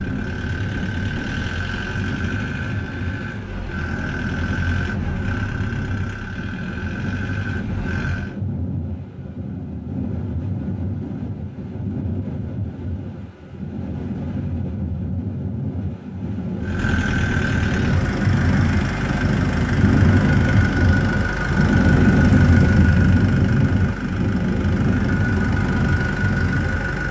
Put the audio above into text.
(no speech)